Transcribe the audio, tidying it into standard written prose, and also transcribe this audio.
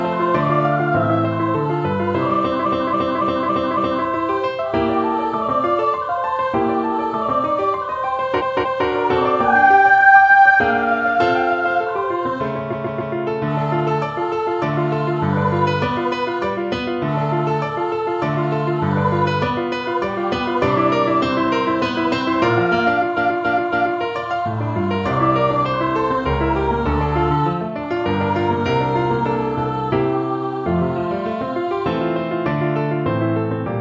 (no speech)